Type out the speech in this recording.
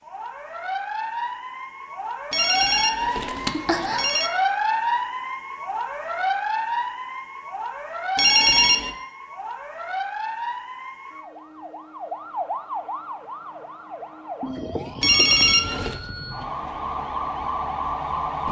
(no speech)